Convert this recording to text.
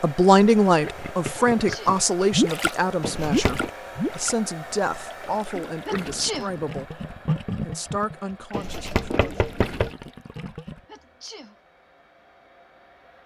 A blinding light, a frantic oscillation of the atom smasher, a sense of death, awful and indescribable, and stark unconsciousness.